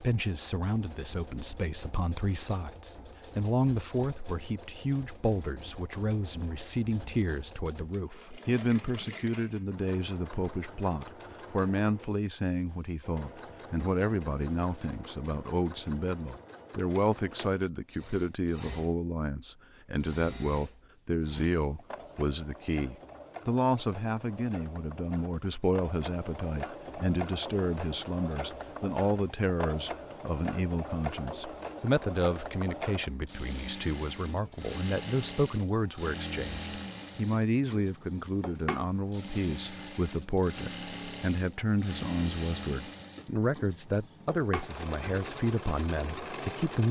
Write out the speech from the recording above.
Benches surrounded this open space upon 3 sides, and along the 4th were heaped huge boulders which rose in receding tiers toward the roof. He had been persecuted in the days of the Popish plot, where manfully saying what he thought, and what everybody now thinks about Oates and Bedloe. Their wealth excited the cupidity of the whole alliance, and to that wealth their zeal was the key. The loss of half a guinea would have done more to spoil his appetite and to disturb his slumbers than all the terrors of an evil conscience. The method of communication between these two was remarkable in that no spoken words were exchanged. He might easily have concluded an honorable peace with the Porte and have turned his arms westward. In records that other races in Mahere's feed upon men to keep them